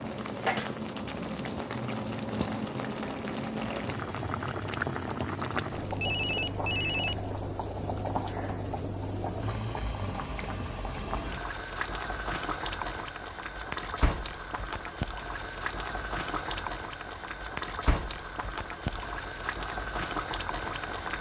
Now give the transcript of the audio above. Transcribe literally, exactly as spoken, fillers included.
(no speech)